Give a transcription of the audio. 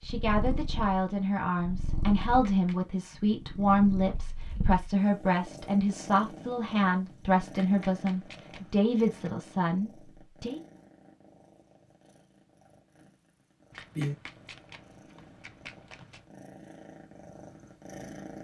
She gathered the child in her arms and held him with his sweet, warm lips pressed to her breast and his soft little hand thrust in her bosom. David's little son. Bien.